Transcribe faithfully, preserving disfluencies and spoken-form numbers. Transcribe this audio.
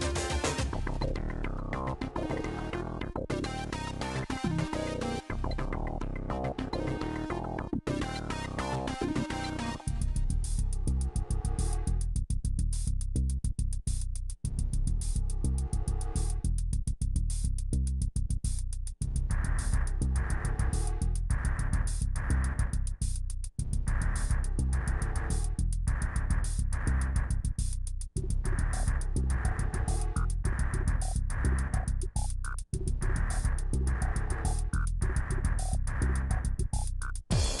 (no speech)